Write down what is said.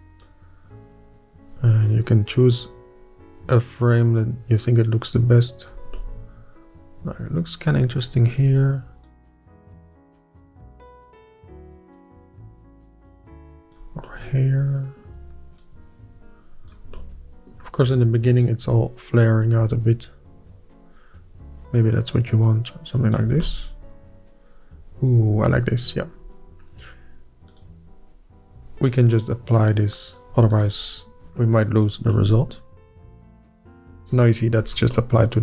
And you can choose a frame that you think it looks the best. It looks kind of interesting here. Or here. Of course, in the beginning it's all flaring out a bit. Maybe that's what you want, something like this. Ooh, I like this, yeah. We can just apply this, otherwise we might lose the result. So now you see that's just applied to